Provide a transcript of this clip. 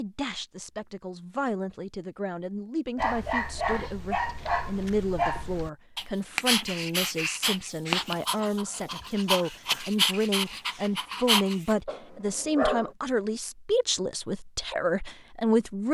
I dashed the spectacles violently to the ground and, leaping to my feet, stood erect in the middle of the floor, confronting Mrs. Simpson with my arms set akimbo and grinning and foaming, but at the same time utterly speechless with terror and with